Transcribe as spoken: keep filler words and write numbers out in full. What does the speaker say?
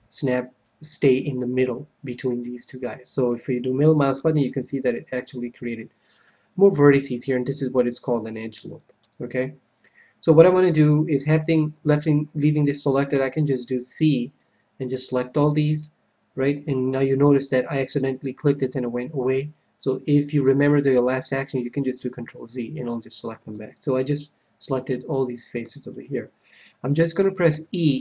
snap stay in the middle between these two guys. So if you do middle mouse button, you can see that it actually created more vertices here, and this is what is called an edge loop. Okay, so what I want to do is, having leaving leaving this selected, I can just do C and just select all these, right? And now you notice that I accidentally clicked it and it went away. So if you remember the last action, you can just do Control Z and it'll just select them back. So I just selected all these faces over here. I'm just going to press E